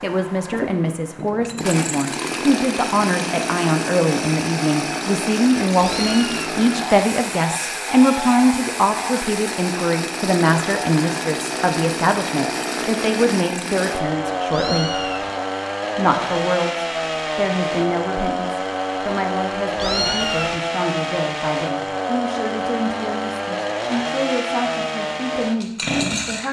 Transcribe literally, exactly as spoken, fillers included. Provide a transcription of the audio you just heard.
It was Mister and Missus Horace Dinsmore who did the honors at Ion early in the evening, receiving and welcoming each bevy of guests and replying to the oft-repeated inquiry to the master and mistress of the establishment that they would make their appearance shortly. Not for worlds. There has been no repentance, for my love has grown deeper and stronger day by day. You shall return to your mistress and show yourself at her feet and me.